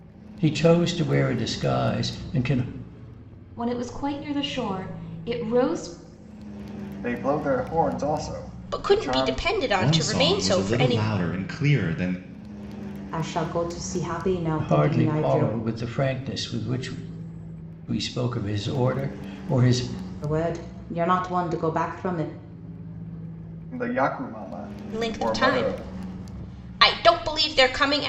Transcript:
He chose to wear a disguise and can... When it was quite near the shore, it rose... They blow their horns also. But couldn't be depended on to remain so for any... louder and clearer than... I shall go to see how they now hardly quarrel with the frankness with which we spoke of his order, or his... The word. You're not one to go back from it. The Yakumama. Length of time. I don't believe they're coming